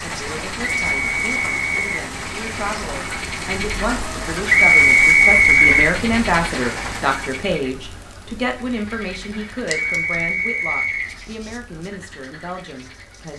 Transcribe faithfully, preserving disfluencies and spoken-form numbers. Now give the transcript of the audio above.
Political parties and at once the British government requested the American ambassador, Doctor Page, to get what information he could from Brand Whitlock, the American minister in Belgium,